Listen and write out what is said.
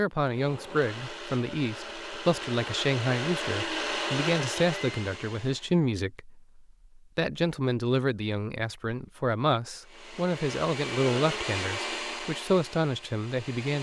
Thereupon a young sprig, from the east, blustered like a Shanghai rooster, and began to sass the conductor with his chin music. That gentleman delivered the young aspirant for a muss, one of his elegant little left-handers, which so astonished him that he began